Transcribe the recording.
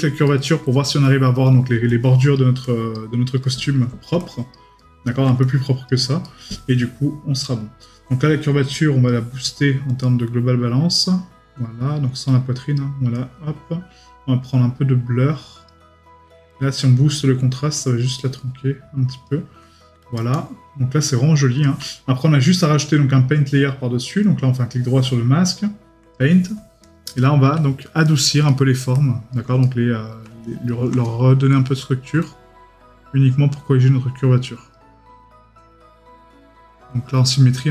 les curvatures pour voir si on arrive à avoir donc, les bordures de notre costume propre. D'accord, un peu plus propre que ça. Et du coup, on sera bon. Donc là, la curvature, on va la booster en termes de global balance. Voilà, donc sans la poitrine. Hein. Voilà, hop. On va prendre un peu de blur. Là, si on booste le contraste, ça va juste la tronquer un petit peu. Voilà, donc là c'est vraiment joli. Hein. Après on a juste à rajouter donc, un paint layer par-dessus. Donc là on fait un clic droit sur le masque, paint. Et là on va donc adoucir un peu les formes. D'accord, donc leur redonner un peu de structure. Uniquement pour corriger notre curvature. Donc là en symétrie,